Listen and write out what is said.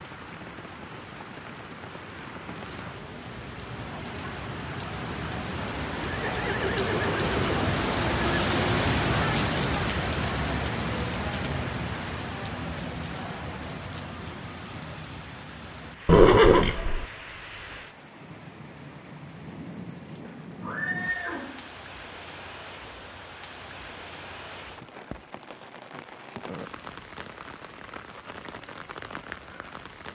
(no speech)